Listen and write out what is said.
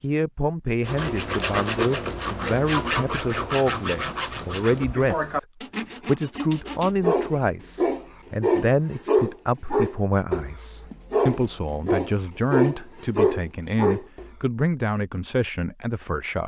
Here Pompey handed the bundle a very capital cork leg, already dressed, which it screwed on in a trice, and then it stood up before my eyes. Simple saw that just yearned to be taken in, could bring down a concession at the first shot.